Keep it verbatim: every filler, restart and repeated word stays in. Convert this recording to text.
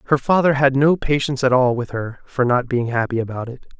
Her father had no patience at all with her for not being happy about it.